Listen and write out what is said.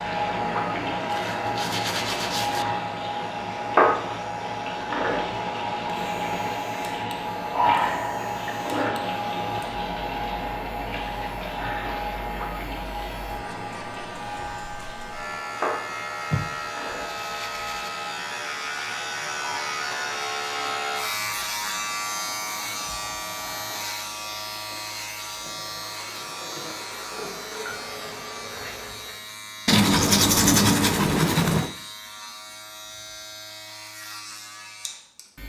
(no speech)